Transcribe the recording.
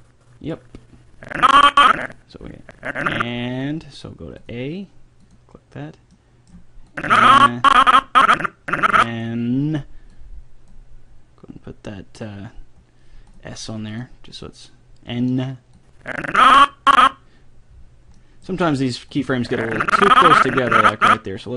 Yep. So go to A, click that, and go and put that S on there, just so it's N. Sometimes these keyframes get a little too close together, like right there. So